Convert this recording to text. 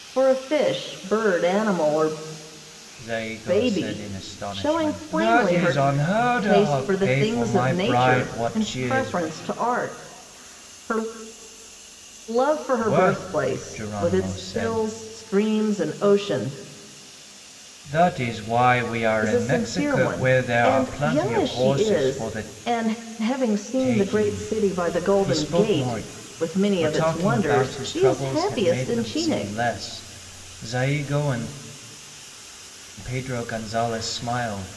For a fish, bird, animal, or baby, showing plainly her taste for the things of nature and preference to art. Her love for her birthplace, with its hills, streams, and ocean. That is why we are in Mexico, where there are plenty of horses for the... And having seen the great city by the Golden Gate, with many of its wonders, she is happiest in Chile. Zayigo and Pedro Gonzalez smiled.